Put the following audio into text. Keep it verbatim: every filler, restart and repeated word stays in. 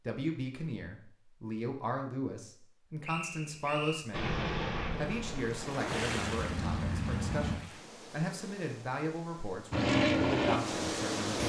W B Kinnear, Leo R. Lewis, and Constance Farlow Smith have each year selected a number of topics for discussion and have submitted valuable reports representing the adoption of certain